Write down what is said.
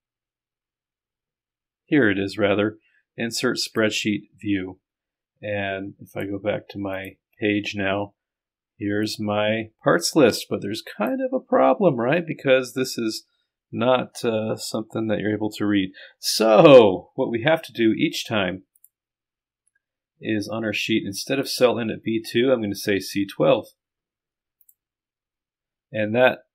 Here it is, rather. Insert spreadsheet view. And if I go back to my page now, here's my parts list. But there's kind of a problem, right? Because this is not something that you're able to read. So what we have to do each time is on our sheet, instead of cell in at B2, I'm going to say C12. And that